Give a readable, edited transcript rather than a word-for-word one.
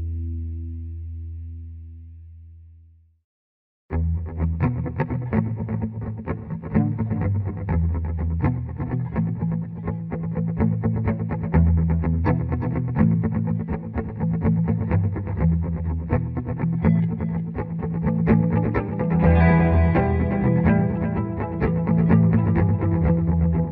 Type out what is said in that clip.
(no speech)